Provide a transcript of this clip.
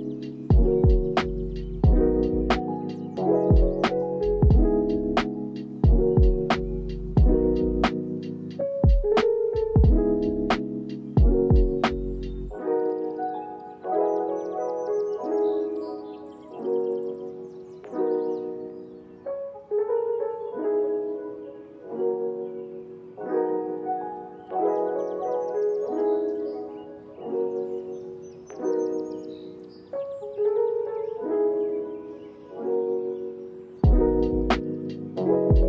(no speech)